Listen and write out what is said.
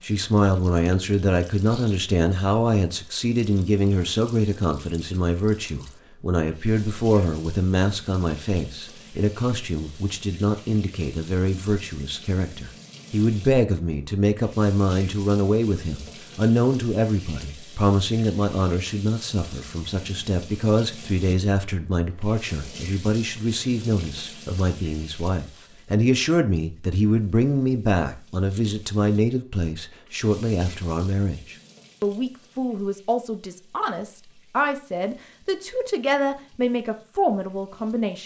She smiled when I answered that I could not understand how I had succeeded in giving her so great a confidence in my virtue, when I appeared before her with a mask on my face, in a costume which did not indicate a very virtuous character. He would beg of me to make up my mind to run away with him, unknown to everybody, promising that my honor should not suffer from such a step because, 3 days after my departure, everybody should receive notice of my being his wife. And he assured me that he would bring me back on a visit to my native place shortly after our marriage. A weak fool who is also dishonest, I said, the two together may make a formidable combination.